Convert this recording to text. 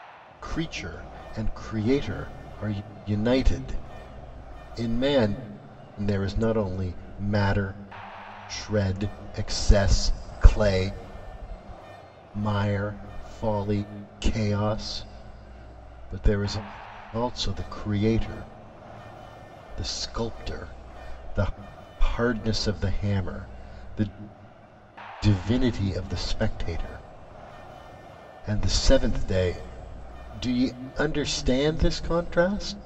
Creature and creator are united. In man, there is not only matter, shred, excess, clay, mire, folly, chaos, but there is also the creator, the sculptor, the hardness of the hammer, the divinity of the spectator. And the seventh day, do ye understand this contrast?